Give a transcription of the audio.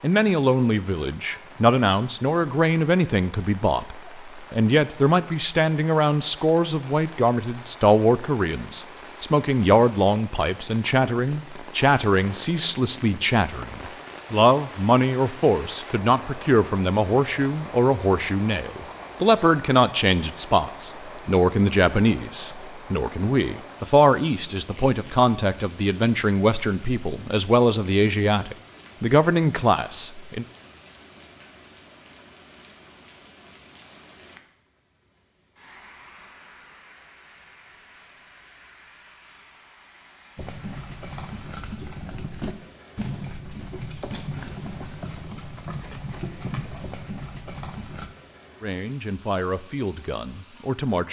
In many a lonely village, not an ounce nor a grain of anything could be bought, and yet there might be standing around scores of white-garmented, stalwart Koreans, smoking yard-long pipes and chattering, ceaselessly chattering. Love, money, or force could not procure from them a horseshoe or a horseshoe nail. The leopard cannot change its spots, nor can the Japanese, nor can we. The Far East is the point of contact of the adventuring Western people as well as of the Asiatic. The governing class, range and fire a field gun, or to march